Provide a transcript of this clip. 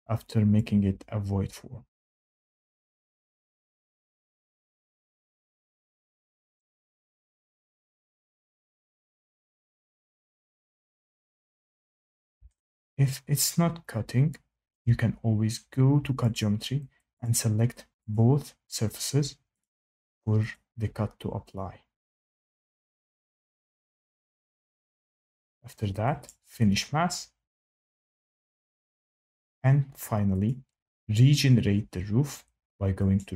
after making it a void form. If it's not cutting, you can always go to cut geometry and select both surfaces for the cut to apply. After that, finish mask. And finally, regenerate the roof by going to